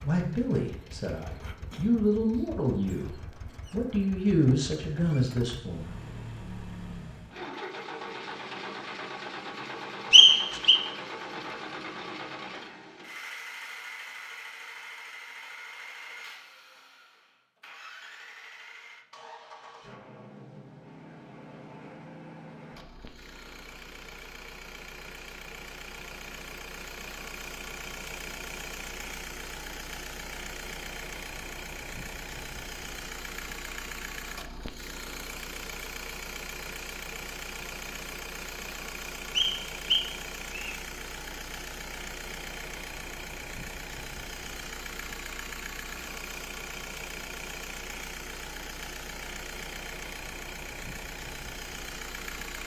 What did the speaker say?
"Why, Billy," said I, "you little mortal, you! What do you use such a gun as this for?"